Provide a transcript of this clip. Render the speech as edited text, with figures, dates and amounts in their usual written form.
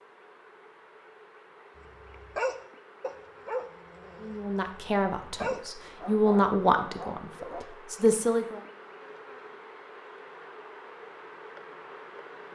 You will not care about toes. You will not want to go on foot. So the silly girl